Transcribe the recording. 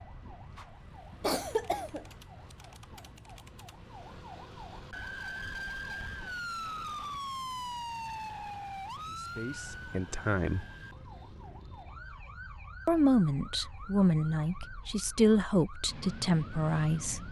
Space and time. For a moment, woman-like, she still hoped to temporize.